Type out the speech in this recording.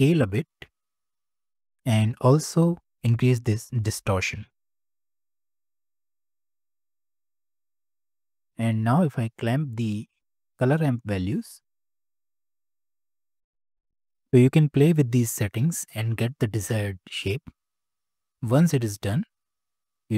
scale a bit and also increase this distortion. And now if I clamp the color ramp values, so you can play with these settings and get the desired shape. Once it is done,